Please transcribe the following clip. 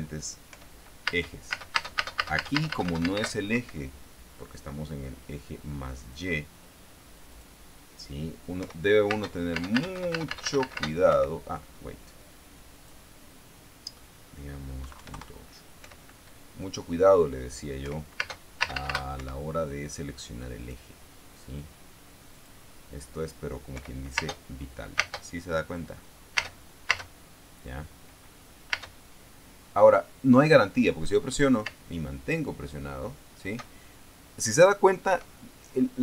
ejes. Aquí, como no es el eje, porque estamos en el eje más Y, ¿sí? Debe uno tener mucho cuidado. Digamos, punto 8. Mucho cuidado, le decía yo, a la hora de seleccionar el eje, ¿sí? Esto es, pero como quien dice, vital. ¿Sí se da cuenta? ¿Ya? Ahora, no hay garantía, porque si yo presiono y mantengo presionado, ¿sí? Si se da cuenta,